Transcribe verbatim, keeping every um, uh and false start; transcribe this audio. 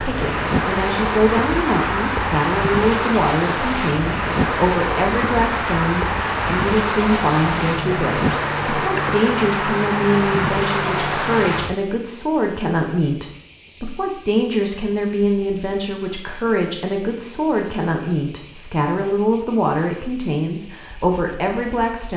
Okay, and as you go down the mountain, paddle a little with the water it contains. Over every black stone, you will soon find grizzly bears. What dangers can there be in the adventures which courage and a good sword cannot meet? But what dangers can there be in the adventure which courage and a good sword cannot meet? Scatter a little of the water it contains over every black stone.